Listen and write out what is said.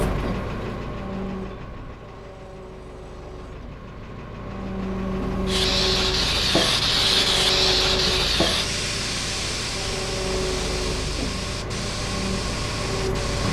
(no speech)